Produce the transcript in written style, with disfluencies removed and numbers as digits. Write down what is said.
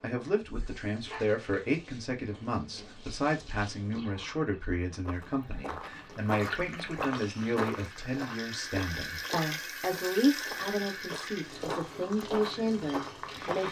I have lived with the tramps there for 8 consecutive months, besides passing numerous shorter periods in their company, and my acquaintance with them is nearly of 10 years standing. As the least avenue conceit is a thing to be ashamed of, and